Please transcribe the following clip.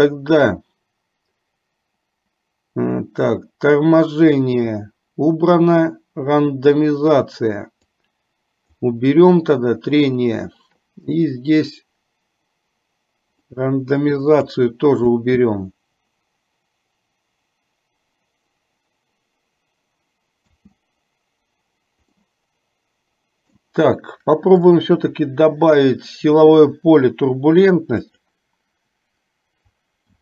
Тогда так, торможение убрано, рандомизация. Уберем тогда трение. И здесь рандомизацию тоже уберем. Так, попробуем все-таки добавить силовое поле турбулентность.